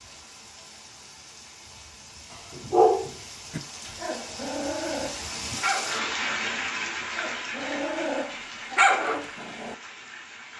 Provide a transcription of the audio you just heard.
(no speech)